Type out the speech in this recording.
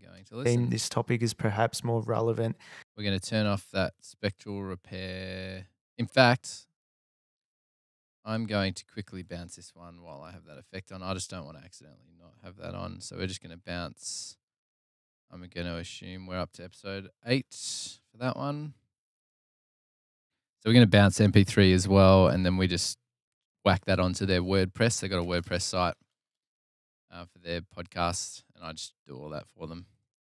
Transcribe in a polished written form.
going to listen. This topic is perhaps more relevant. We're going to turn off that spectral repair. In fact, I'm going to quickly bounce this one while I have that effect on. I just don't want to accidentally not have that on. So we're just going to bounce. I'm going to assume we're up to episode 8 for that one. So we're going to bounce MP3 as well, and then we just whack that onto their WordPress. They've got a WordPress site for their podcast, and I just do all that for them.